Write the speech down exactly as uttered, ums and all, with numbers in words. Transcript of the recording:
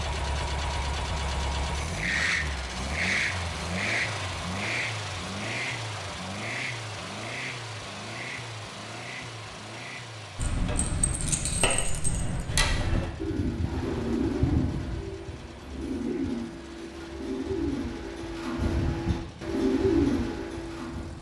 (no speech)